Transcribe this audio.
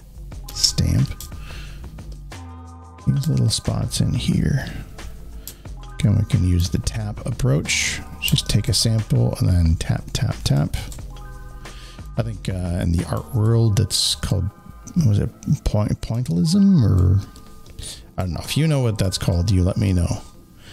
stamp these little spots in here. Again, we can use the tap approach. Just take a sample and then tap, tap, tap. I think in the art world that's called, was it pointillism, or I don't know. If you know what that's called, you let me know.